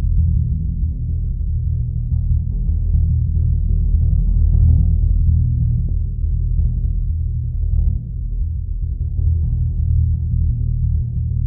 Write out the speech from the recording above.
(no speech)